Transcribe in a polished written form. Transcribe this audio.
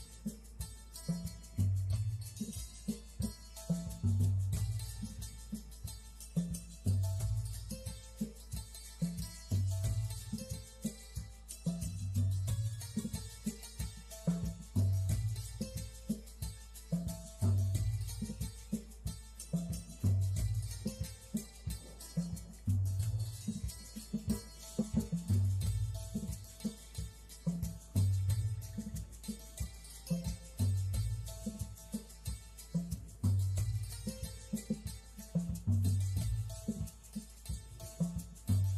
(no speech)